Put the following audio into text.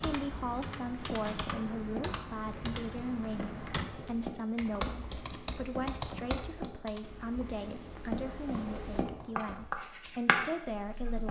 In the hall sent forth from her room clad in glittering raiment, and summoned no one, but went straight to her place on the dais under her namesake the lamp, and stood there a little